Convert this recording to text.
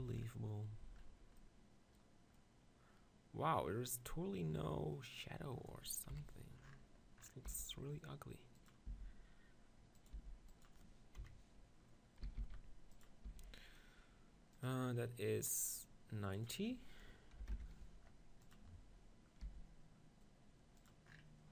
Unbelievable. Wow, there's totally no shadow or something. This looks really ugly. That is 90.